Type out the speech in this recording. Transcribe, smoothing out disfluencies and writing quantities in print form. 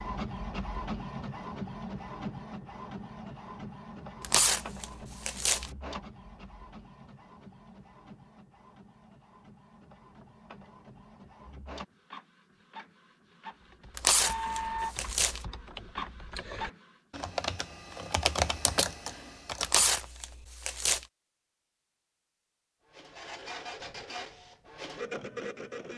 (no speech)